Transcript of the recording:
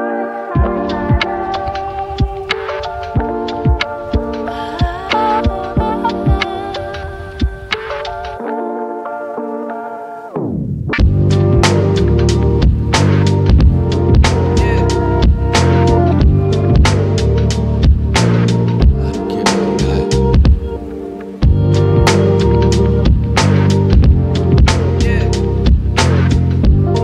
(no speech)